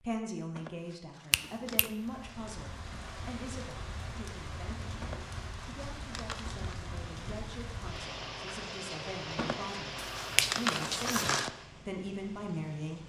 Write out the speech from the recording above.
Kenzie only gazed at her, evidently much puzzled, and Isabel, taking advantage of it, began to represent the wretched consequences of disobeying her father, more singular than even by marrying